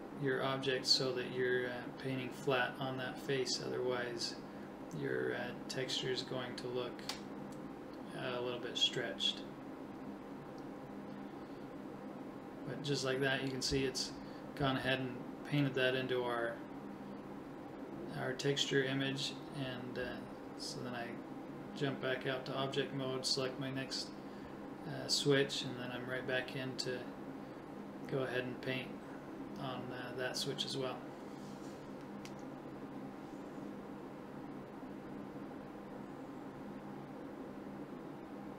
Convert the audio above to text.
your object so that you're painting flat on that face. Otherwise your texture is going to look a little bit stretched. But just like that, you can see it's gone ahead and painted that into our texture image, and so then I jump back out to object mode, select my next switch, and then I'm right back in to go ahead and paint on that switch as well.